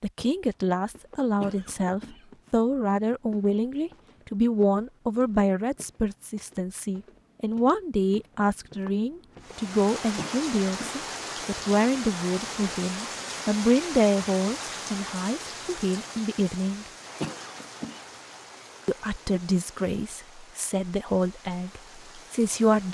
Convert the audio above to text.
The king at last allowed himself, though rather unwillingly, to be won over by Red's persistency, and one day asked the ring to go and kill the oxen that were in the wood with him, and bring their horns and hides to him in the evening. "You utter disgrace," said the old hag, "since you are